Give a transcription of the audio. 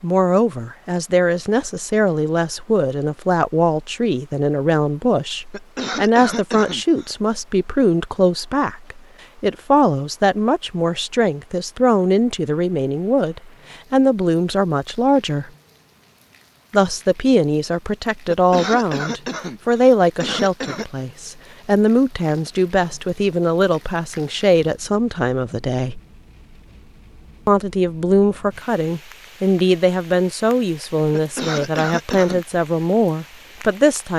Moreover, as there is necessarily less wood in a flat wall tree than in a round bush, and as the front shoots must be pruned close back, it follows that much more strength is thrown into the remaining wood, and the blooms are much larger. Thus the peonies are protected all round, for they like a sheltered place, and the moutans do best with even a little passing shade at some time of the day. Quantity of bloom for cutting. Indeed, they have been so useful in this way that I have planted several more, but this time